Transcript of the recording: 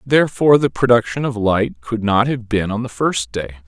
Therefore, the production of light could not have been on the first day.